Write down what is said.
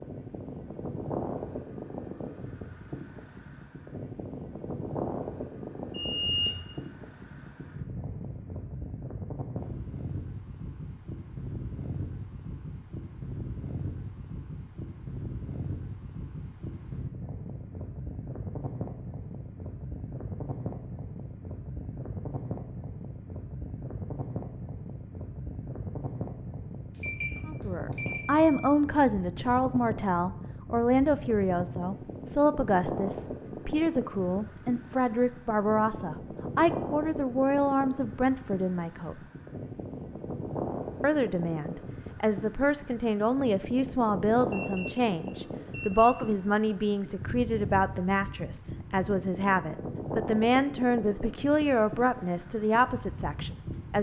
Conqueror. I am own cousin to Charles Martel, Orlando Furioso, Philip Augustus, Peter the Cruel, and Frederick Barbarossa. I quarter the royal arms of Brentford in my coat. Further demand, as the purse contained only a few small bills and some change, the bulk of his money being secreted about the mattress, as was his habit. But the man turned with peculiar abruptness to the opposite section, as